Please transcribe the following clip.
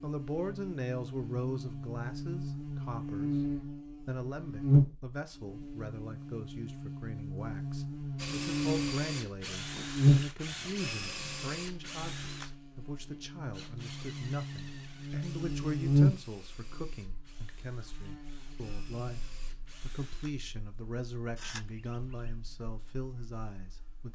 On the boards and nails were rows of glasses, coppers, then a lembic, a vessel rather like those used for graining wax, which were called granulators, and a confusion of strange objects of which the child understood nothing, and which were utensils for cooking and chemistry. Full of life, the completion of the resurrection begun by himself filled his eyes with